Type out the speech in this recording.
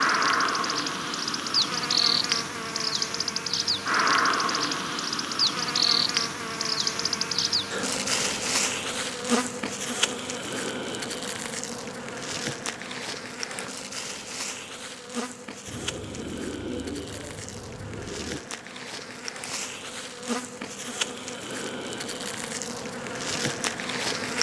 (no speech)